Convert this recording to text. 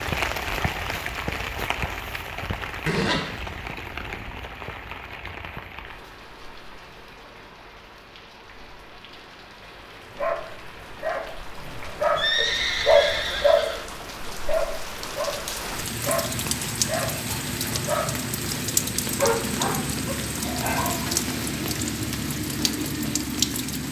(no speech)